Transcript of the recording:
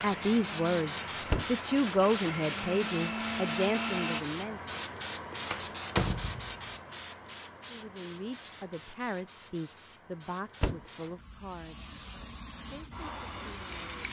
At these words, the two golden haired pages, advancing with immense to within reach of the parrot's beak, the box was full of cards. Safely secreting the